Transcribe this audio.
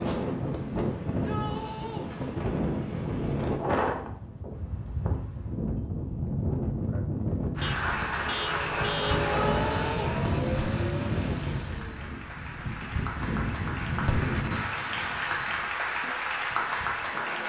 (no speech)